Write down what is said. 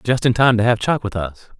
just in time to have chalk with us.